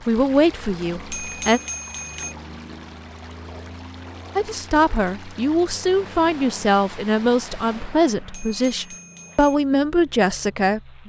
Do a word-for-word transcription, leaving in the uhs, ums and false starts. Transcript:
We will wait for you, and try to stop her. You will soon find yourself in a most unpleasant position. But remember, Jessica,